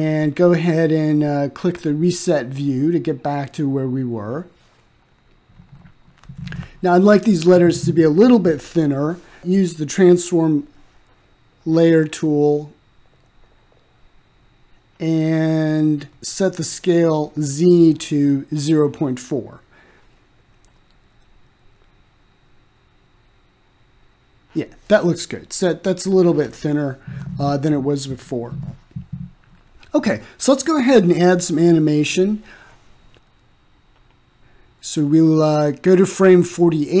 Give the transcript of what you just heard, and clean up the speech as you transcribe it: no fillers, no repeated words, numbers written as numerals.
And go ahead and click the reset view to get back to where we were. Now I'd like these letters to be a little bit thinner. Use the transform layer tool and set the scale Z to 0.4. Yeah, that looks good. So that's a little bit thinner than it was before. Okay, so let's go ahead and add some animation. So we'll go to frame 48.